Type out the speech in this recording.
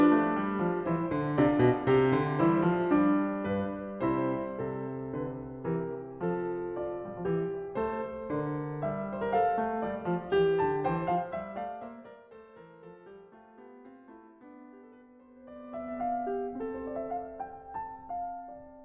(no speech)